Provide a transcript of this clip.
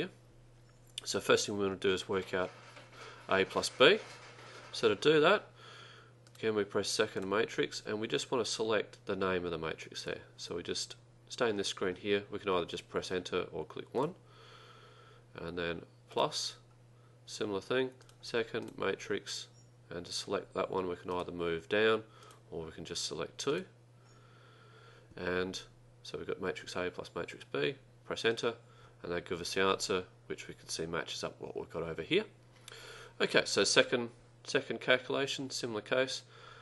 So first thing we want to do is work out A plus B. So to do that, again we press second matrix and we just want to select the name of the matrix there. So we just stay in this screen here. We can either just press enter or click 1 and then plus, similar thing, second matrix, and to select that one we can either move down or we can just select 2. And so we've got matrix A plus matrix B, press enter, and they give us the answer, which we can see matches up what we've got over here. Okay, so second calculation, similar case,